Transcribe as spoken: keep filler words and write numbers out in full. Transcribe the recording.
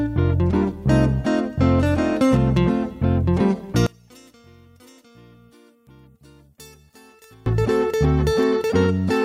(no speech)